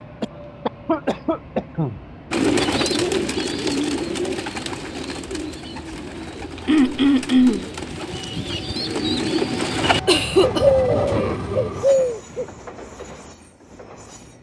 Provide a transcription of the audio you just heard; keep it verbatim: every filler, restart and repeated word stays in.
(no speech)